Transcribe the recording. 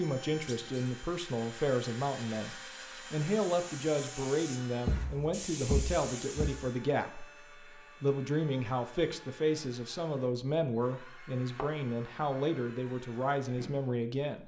much interest in the personal affairs of mountain men, and Hale left the judge berating them and went to the hotel to get ready for the Gap, little dreaming how fixed the faces of some of those men were in his brain and how later they were to rise in his memory again.